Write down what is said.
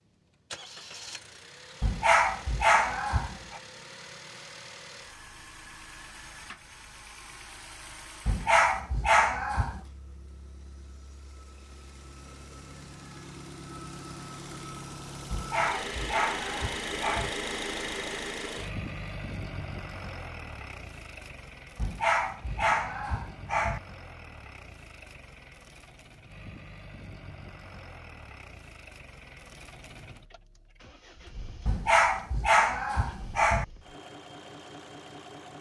(no speech)